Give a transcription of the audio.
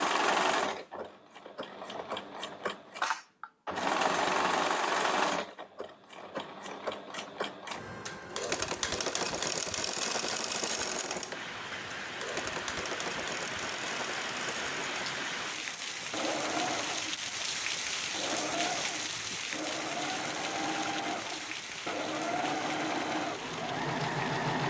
(no speech)